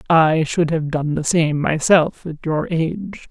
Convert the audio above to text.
I should have done the same myself at your age.